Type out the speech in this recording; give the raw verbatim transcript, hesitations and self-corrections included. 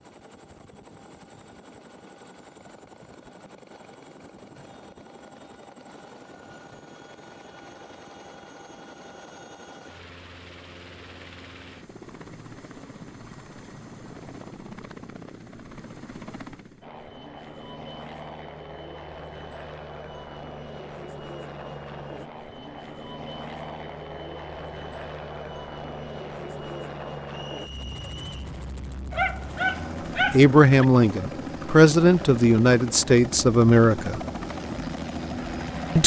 Abraham Lincoln, President of the United States of America.